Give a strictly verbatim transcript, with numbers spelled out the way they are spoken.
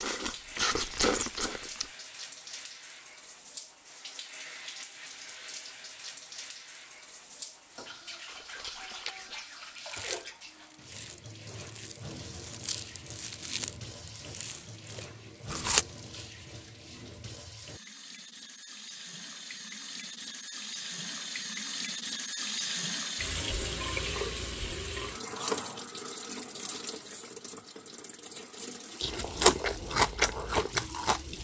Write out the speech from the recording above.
(no speech)